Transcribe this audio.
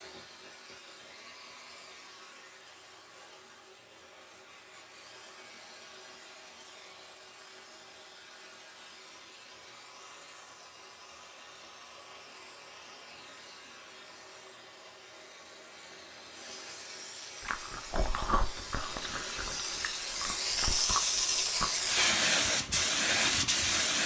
(no speech)